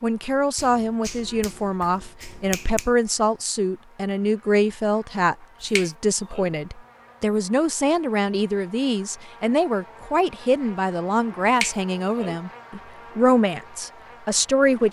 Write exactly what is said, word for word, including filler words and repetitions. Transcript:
When Carol saw him with his uniform off, in a pepper and salt suit and a new gray felt hat, she was disappointed. There was no sand around either of these, and they were quite hidden by the long grass hanging over them. Romance, a story which